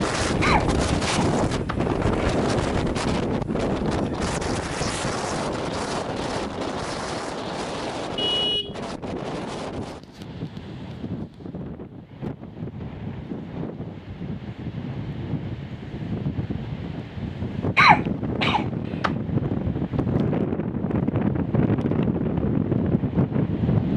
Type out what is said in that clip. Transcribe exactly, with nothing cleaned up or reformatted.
(no speech)